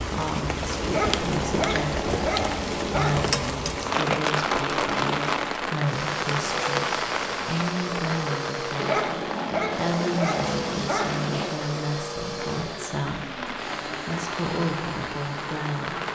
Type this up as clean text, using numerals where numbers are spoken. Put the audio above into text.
Let's say childhood and studies briefly my history. My mother tongue. Every day is a little lesson in itself. Let's go over our grammar.